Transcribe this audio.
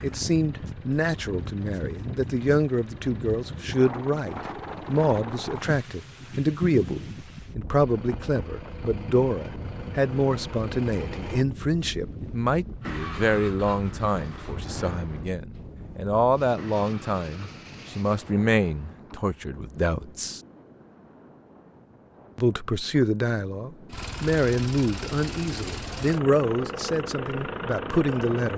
It seemed natural to Marian that the younger of the two girls should write. Maud was attractive and agreeable and probably clever, but Dora had more spontaneity in friendship. It might be a very long time before she saw him again, and all that long time she must remain tortured with doubts. To pursue the dialogue, Marian moved uneasily, then rose and said something about putting the letter